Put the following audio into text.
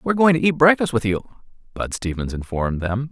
We're going to eat breakfast with you, Bud Stevens informed them.